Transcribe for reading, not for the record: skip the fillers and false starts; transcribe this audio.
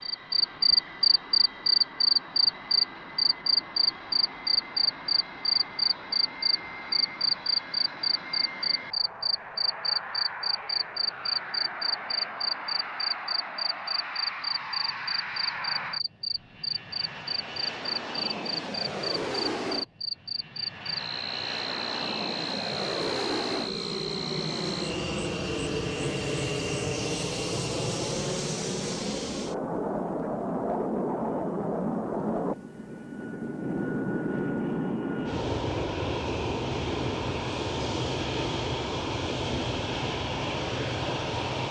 (no speech)